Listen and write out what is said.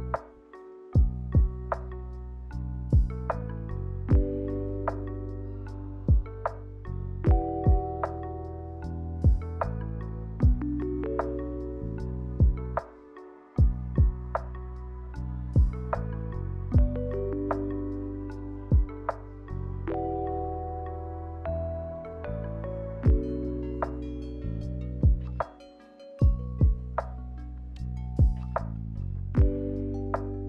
(no speech)